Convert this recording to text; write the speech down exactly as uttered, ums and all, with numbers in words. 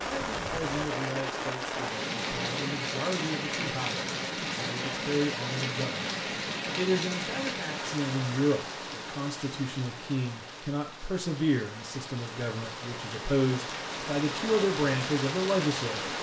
President of the United States has the majority of its power to carry on the government. It is an emphatic axiom in Europe that the constitutional king cannot persevere in a system of government which is opposed by the two other branches of the legislature.